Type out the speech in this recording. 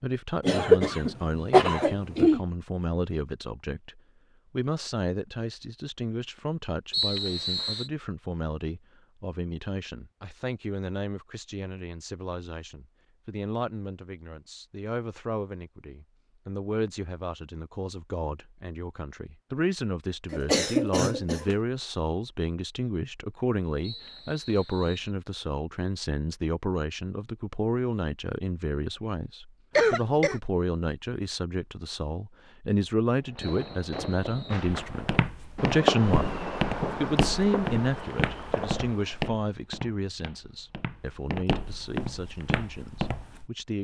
But if touch has one sense only on account of the common formality of its object, we must say that taste is distinguished from touch by reason of a different formality of immutation. I thank you in the name of Christianity and civilization for the enlightenment of ignorance, the overthrow of iniquity, and the words you have uttered in the cause of God and your country. The reason of this diversity lies in the various souls being distinguished accordingly as the operation of the soul transcends the operation of the corporeal nature in various ways. For the whole corporeal nature is subject to the soul, and is related to it as its matter and instrument. Objection 1. It would seem inaccurate to distinguish 5 exterior senses, therefore need to perceive such intentions, which the